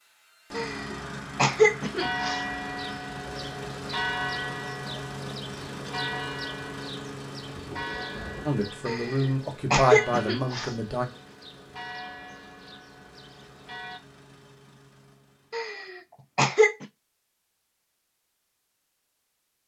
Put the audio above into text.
Sounded from the room occupied by the monk and the dyke.